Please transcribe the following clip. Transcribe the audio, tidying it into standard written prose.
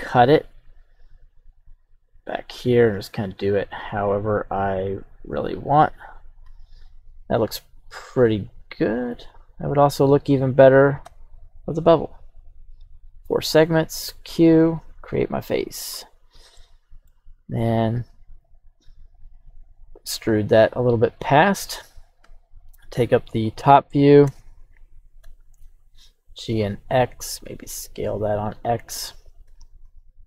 cut it back here and just kind of do it however I really want. That looks pretty good. That would also look even better with a bevel. 4 segments, Q, create my face. Then extrude that a little bit past. Take up the top view, G and X, maybe scale that on X.